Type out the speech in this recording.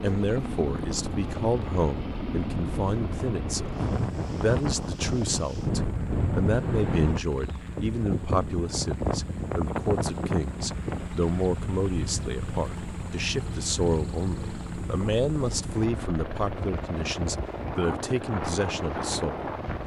and therefore is to be called home and confined within itself. That is the true solitude, and that may be enjoyed even in populous cities and the courts of kings, though more commodiously apart. To shift the sorrel only, a man must flee from the popular conditions that have taken possession of his soul.